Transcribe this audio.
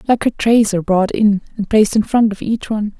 like a tracer brought in and placed in front of each one.